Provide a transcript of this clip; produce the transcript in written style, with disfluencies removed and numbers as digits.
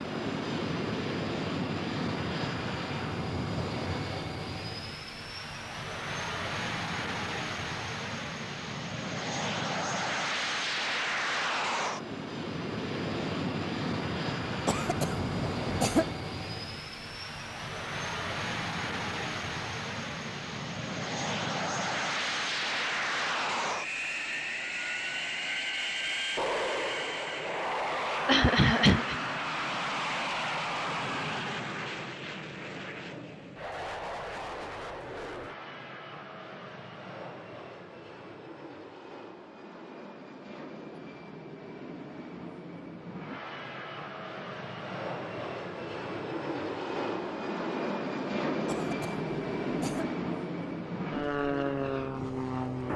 (no speech)